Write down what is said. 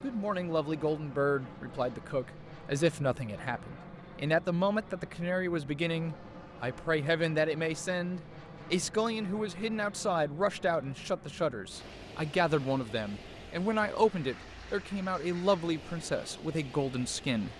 "Good morning, lovely golden bird," replied the cook, as if nothing had happened. And at the moment that the canary was beginning, "I pray heaven that it may send," a scullion who was hidden outside rushed out and shut the shutters. I gathered one of them, and when I opened it, there came out a lovely princess with a golden skin.